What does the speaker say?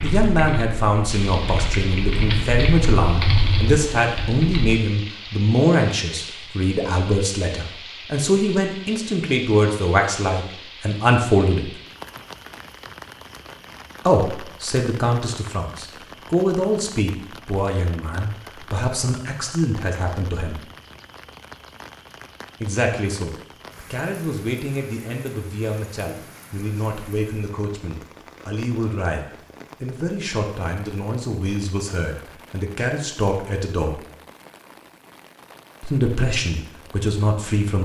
The young man had found Senor Pastrini looking very much alarmed, and this had only made him the more anxious to read Albert's letter, and so he went instantly towards the wax light and unfolded it. "Oh," said the Countess de France, "go with all speed, poor young man. Perhaps some accident has happened to him." Exactly so. The carriage was waiting at the end of the Via Macelli. You need not awaken the coachman. Ali will drive. In a very short time, the noise of wheels was heard, and the carriage stopped at the door. In depression, which was not free from